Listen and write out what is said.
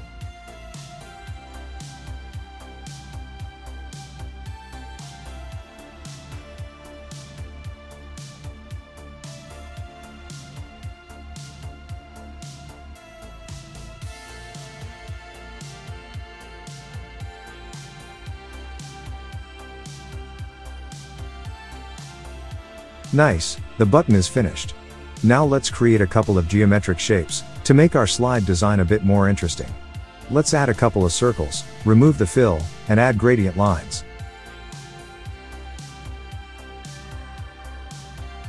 Nice, the button is finished. Now let's create a couple of geometric shapes, to make our slide design a bit more interesting. Let's add a couple of circles, remove the fill, and add gradient lines.